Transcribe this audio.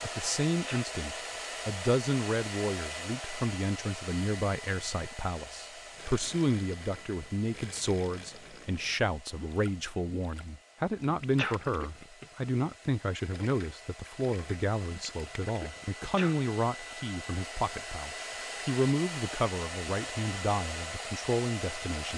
At the same instant, a dozen Red Warriors leaped from the entrance of a nearby airside palace, pursuing the abductor with naked swords and shouts of rageful warning. Had it not been for her, I do not think I should have noticed that the floor of the gallery sloped at all. A cunningly wrought key from his pocket pouch, he removed the cover of the right-hand dial of the controlling destination